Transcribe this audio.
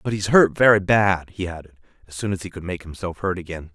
But he's hurt very bad, he added, as soon as he could make himself heard again.